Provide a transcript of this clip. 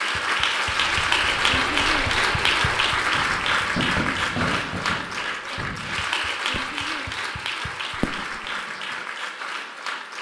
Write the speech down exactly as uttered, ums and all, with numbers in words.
(no speech)